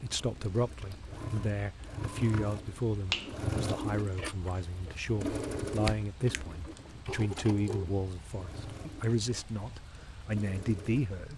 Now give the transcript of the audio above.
It stopped abruptly, and there, a few yards before them, was the high road from Rising to shore, lying at this point between two even walls of forest. I resist not, I ne'er did thee hurt.